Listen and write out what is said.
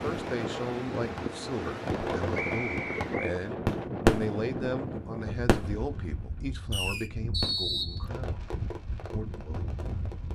First they shone like silver, then like gold, and when they laid them on the heads of the old people, each flower became a golden crown.